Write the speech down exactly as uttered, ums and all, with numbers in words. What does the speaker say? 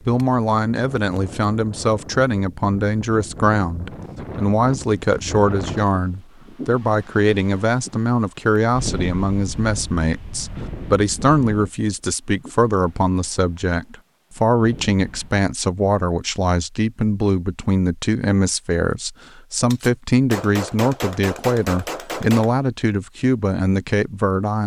Bill Marline evidently found himself treading upon dangerous ground, and wisely cut short his yarn, thereby creating a vast amount of curiosity among his messmates, but he sternly refused to speak further upon the subject. Far-reaching expanse of water which lies deep and blue between the two hemispheres, some fifteen degrees north of the equator, in the latitude of Cuba and the Cape Verde Islands.